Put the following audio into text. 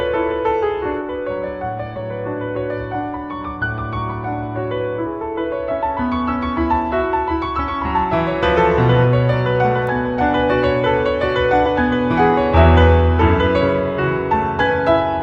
(no speech)